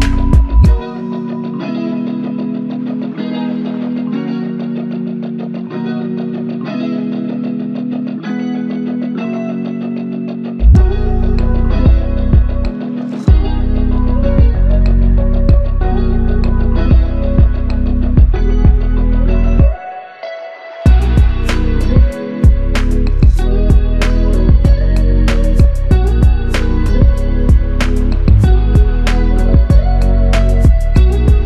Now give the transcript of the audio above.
(no speech)